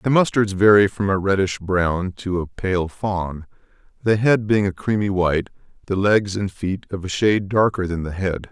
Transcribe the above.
The mustards vary from a reddish-brown to a pale fawn, the head being a creamy white, the legs and feet of a shade darker than the head.